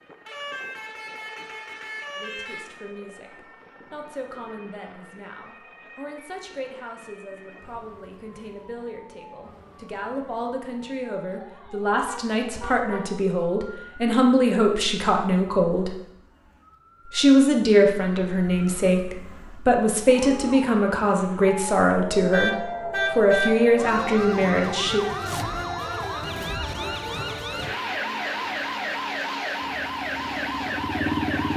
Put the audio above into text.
A taste for music, not so common then as now, or in such great houses as would probably contain a billiard table, to gallop all the country over, the last knight's partner to behold, and humbly hope she caught no cold. She was a dear friend of her namesake, but was fated to become a cause of great sorrow to her, for a few years after the marriage she...